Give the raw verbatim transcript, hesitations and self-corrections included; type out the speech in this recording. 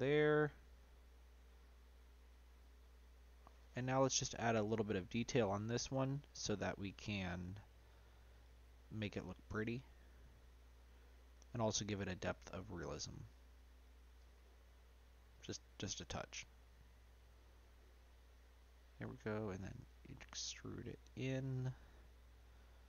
there. And now let's just add a little bit of detail on this one so that we can make it look pretty and also give it a depth of realism. Just, just a touch. There we go, and then extrude it in.